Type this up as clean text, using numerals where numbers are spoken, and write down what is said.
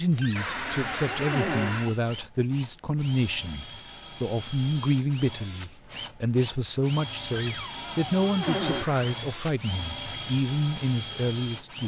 indeed to accept everything without the least condemnation, though often grieving bitterly, and this was so much so that no one could surprise or frighten him, even in his earliest years.